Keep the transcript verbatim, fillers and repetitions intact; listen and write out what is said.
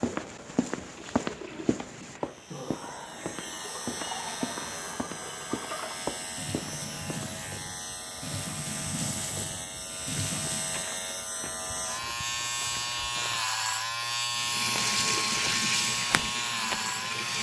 (no speech)